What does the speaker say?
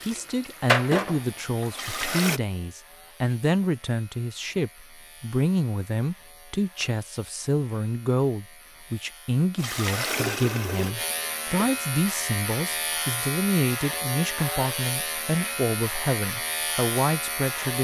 feasted and lived with the trolls for 3 days, and then returned to his ship, bringing with him 2 chests of silver and gold, which Ingibjorg had given him. Besides these symbols is delineated in each compartment an orb of heaven, a widespread tradition